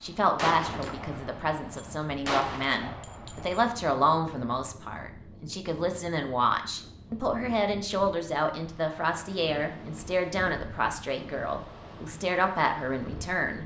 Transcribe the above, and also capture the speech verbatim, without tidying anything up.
She felt bashful because of the presence of so many rough men, but they left her alone for the most part, and she could listen and watch, and put her head and shoulders out into the frosty air and stare down at the prostrate girl, who stared up at her in return.